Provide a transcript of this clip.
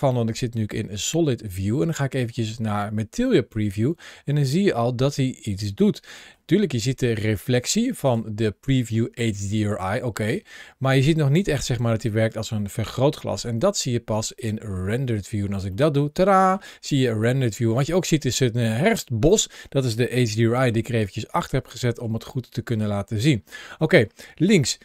want ik zit nu in Solid View en dan ga ik eventjes naar Material Preview en dan zie je al dat hij iets doet. Tuurlijk, je ziet de reflectie van de Preview HDRI, oké. Maar je ziet nog niet echt zeg maar dat hij werkt als een vergrootglas. En dat zie je pas in Rendered View. En als ik dat doe, tada, zie je Rendered View. Wat je ook ziet is een herfstbos. Dat is de HDRI die ik er eventjes achter heb gezet om het goed te kunnen laten zien. Oké, links